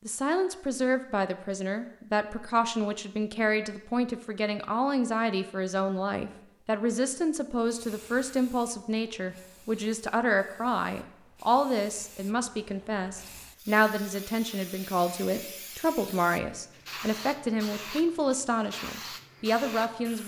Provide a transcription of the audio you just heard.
The silence preserved by the prisoner, that precaution which had been carried to the point of forgetting all anxiety for his own life, that resistance opposed to the first impulse of nature, which is to utter a cry, all this, it must be confessed, now that his attention had been called to it, troubled Marius, and affected him with painful astonishment. The other ruffians